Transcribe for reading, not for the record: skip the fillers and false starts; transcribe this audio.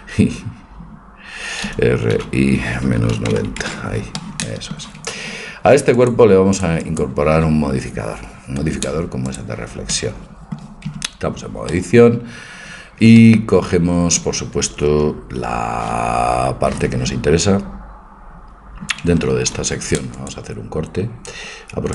RI menos 90. Ahí, eso es. A este cuerpo le vamos a incorporar un modificador como es el de reflexión. Estamos en modo edición y cogemos, por supuesto, la parte que nos interesa dentro de esta sección. Vamos a hacer un corte